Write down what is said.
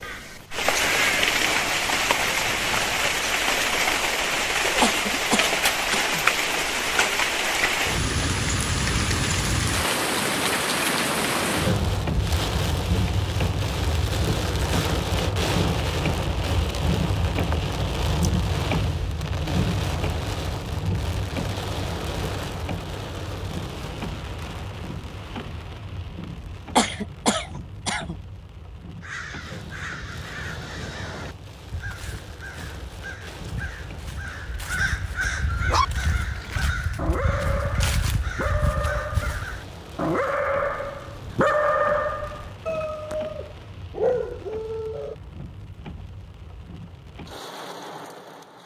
(no speech)